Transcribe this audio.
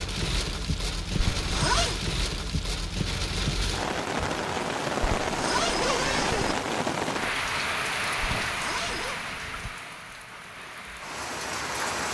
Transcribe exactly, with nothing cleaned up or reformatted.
(no speech)